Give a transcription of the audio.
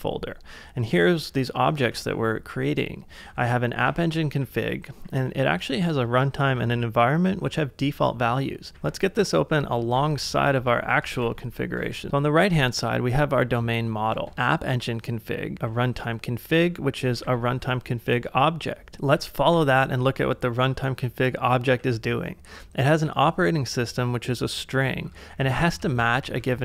folder. And here's these objects that we're creating. I have an App Engine config, and it actually has a runtime and an environment which have default values. Let's get this open alongside of our actual configuration. So on the right-hand side, we have our domain model, App Engine config, a runtime config, which is a runtime config object. Let's follow that and look at what the runtime config object is doing. It has an operating system, which is a string, and it has to match a given